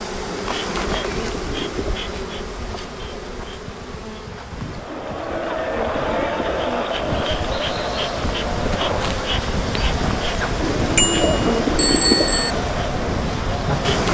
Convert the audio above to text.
(no speech)